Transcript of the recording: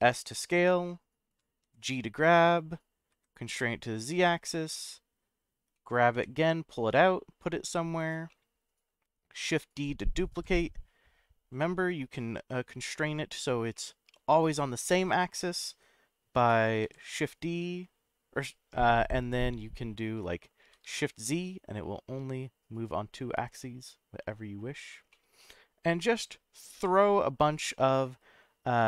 S to scale, G to grab, constrain it to the Z-axis, grab it again, pull it out, put it somewhere, Shift D to duplicate. Remember, you can constrain it so it's always on the same axis by Shift D, and then you can do like Shift Z, and it will only move on 2 axes, whatever you wish. And just throw a bunch of